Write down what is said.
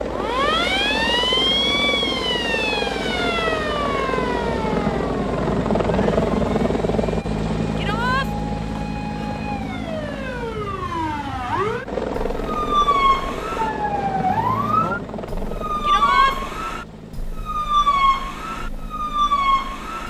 (no speech)